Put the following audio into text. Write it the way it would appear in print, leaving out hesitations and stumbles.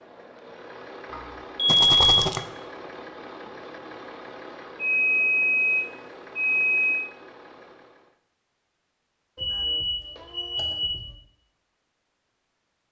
Bye.